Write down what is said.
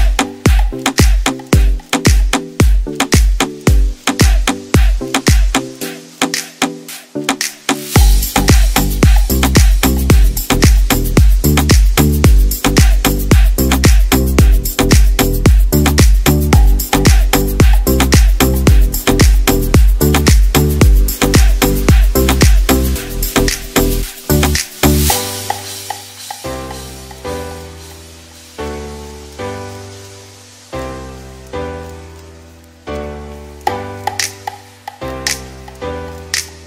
(no speech)